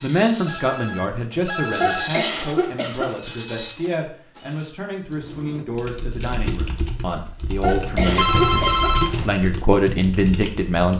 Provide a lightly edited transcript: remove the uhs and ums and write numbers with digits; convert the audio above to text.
The man from Scotland Yard had just surrendered hat, coat, and umbrella to the vestiaire and was turning through swinging doors to the dining room. On the old familiar faces, Lanyard quoted in vindictive melancholy.